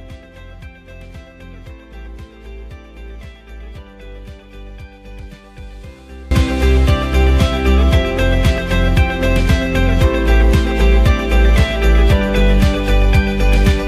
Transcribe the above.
(no speech)